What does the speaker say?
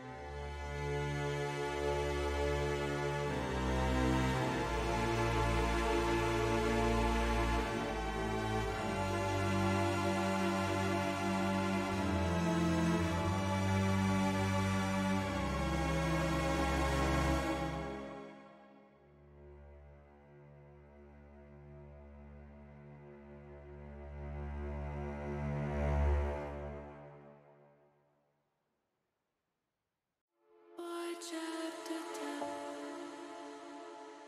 Chapter 10.